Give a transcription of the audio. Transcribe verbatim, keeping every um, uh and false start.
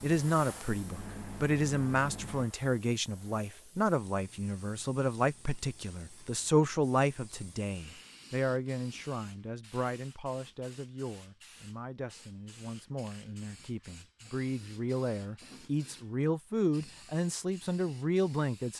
It is not a pretty book, but it is a masterful interrogation of life, not of life universal, but of life particular, the social life of today. They are again enshrined, as bright and polished as of yore, and my destiny is once more in their keeping. Breathes real air, eats real food, and sleeps under real blankets